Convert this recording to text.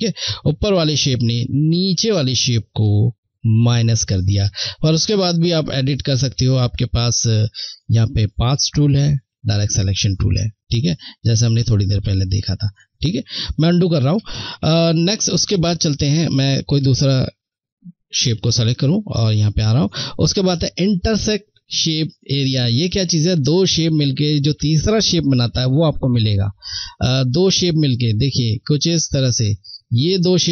है, ऊपर वाली शेप ने नीचे वाली शेप को माइनस कर दिया। और उसके बाद भी आप एडिट कर सकते हो। आपके पास यहाँ पे पाथ्स टूल है, डायरेक्ट सिलेक्शन टूल है, ठीक है, जैसे हमने थोड़ी देर पहले देखा था, ठीक है। मैं अनडू कर रहा हूँ। नेक्स्ट उसके बाद चलते हैं, मैं कोई दूसरा शेप को सेलेक्ट करूं और यहाँ पे आ रहा हूँ। उसके बाद है इंटरसेक्ट शेप एरिया। ये क्या चीज़ है, दो शेप मिलके जो तीसरा शेप बनाता है वो आपको मिलेगा। दो शेप मिलके देखिए कुछ इस तरह से, ये दो शेप